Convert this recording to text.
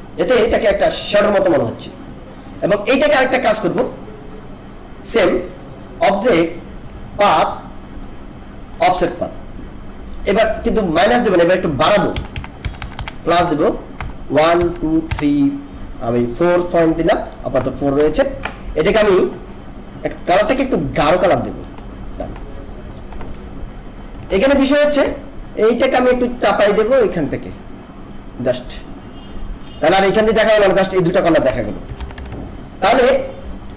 এতে এটাকে একটা শ্যাডোর মতো মনে হচ্ছে এবং এইটাকে আরেকটা কাজ করব same object path offset path এবার কিন্তু মাইনাস দেব না এবার একটু বাড়াবো প্লাস দেব 1 2 3 আমি 4 পয়েন্ট দিলাম আপাতত 4 রয়েছে এটাকে আমি কালারটাকে একটু গাঢ় কালার দেব এখানে বিষয় হচ্ছে এইটাকে আমি একটু চাপাই দেব এখান থেকে জাস্ট তাহলে আর এখান থেকে দেখা গেল না জাস্ট এই দুটো কর্নার দেখা গেল তাহলে